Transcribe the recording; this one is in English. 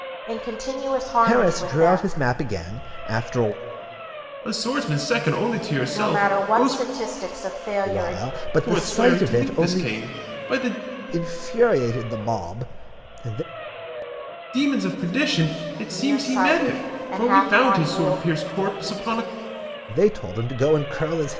in continuous harmony. Harris drew out his map again. After all, a swordsman second only to yourself. No matter what statistics of failure. But the sight of it only infuriated the mob. And the demons of perdition, it seems he met him, for we found his sword-pierced corpse upon a... They told him to go and curl his